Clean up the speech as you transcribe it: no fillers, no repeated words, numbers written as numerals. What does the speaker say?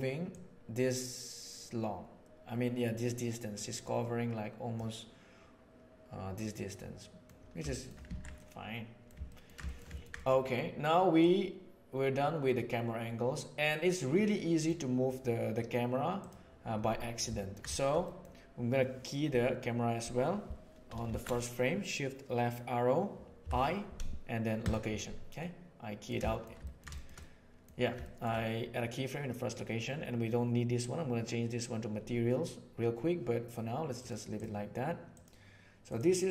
moving this long. I mean, yeah, this distance is covering like almost this distance, which is fine. Okay, now we're done with the camera angles, and it's really easy to move the camera by accident. So I'm gonna key the camera as well on the first frame, shift left arrow, I, and then location. Okay, I key it out. Yeah, I add a keyframe in the first location, and we don't need this one. I'm going to change this one to materials real quick, but for now let's just leave it like that. So this is